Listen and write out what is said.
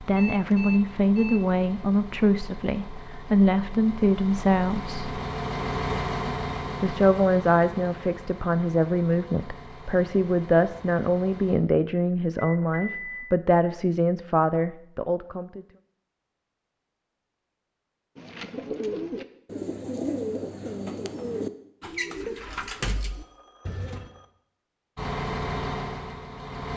Then everybody faded away unobtrusively, and left them to themselves. With Chauvelin's eyes now fixed upon his every movement, Percy would thus not only be endangering his own life, but that of Suzanne's father, the old Comte de Tournay.